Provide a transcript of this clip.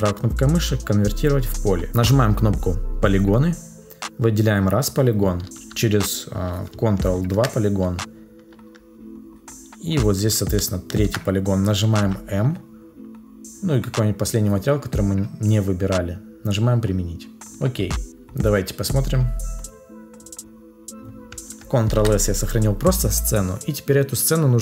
Правой кнопкой мыши конвертировать в поле. Нажимаем кнопку полигоны, выделяем раз полигон, через Ctrl-2 полигон. И вот здесь, соответственно, третий полигон. Нажимаем М. Ну и какой-нибудь последний материал, который мы не выбирали. Нажимаем применить. Окей. Давайте посмотрим. Ctrl-S я сохранил просто сцену. И теперь эту сцену нужно